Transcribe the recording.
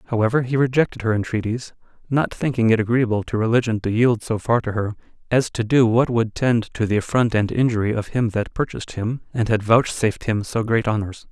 However, he rejected her entreaties, not thinking it agreeable to religion to yield so far to her, as to do what would tend to the affront and injury of him that purchased him, and had vouchsafed him so great honors.